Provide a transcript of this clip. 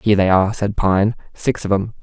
"Here they are," said Pine. "6 of 'em.